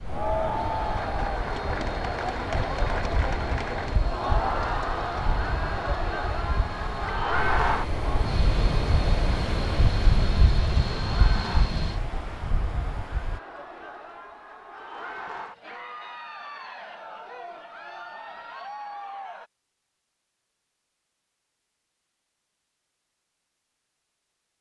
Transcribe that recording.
(no speech)